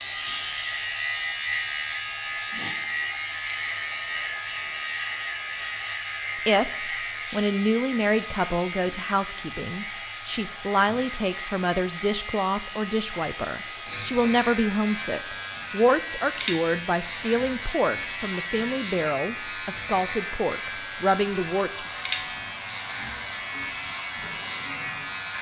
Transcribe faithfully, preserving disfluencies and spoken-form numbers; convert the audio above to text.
If, when a newly married couple go to housekeeping, she slyly takes her mother's dishcloth or dish wiper, she will never be homesick. Warts are cured by stealing pork from the family barrel of salted pork, rubbing the warts